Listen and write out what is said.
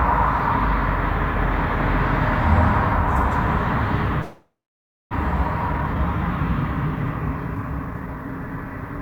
(no speech)